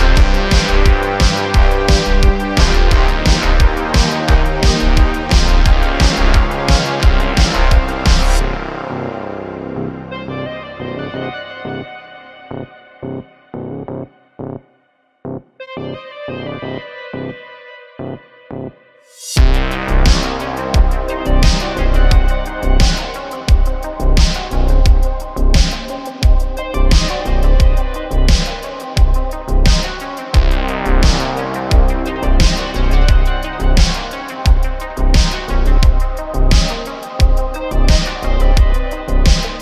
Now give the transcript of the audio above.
(no speech)